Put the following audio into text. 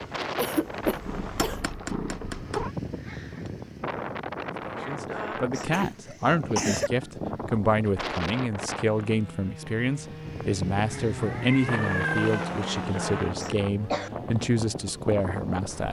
But the cat, armed with his gift, combined with cunning and skill gained from experience, is master for anything in the field which she considers game and chooses to square her moustache.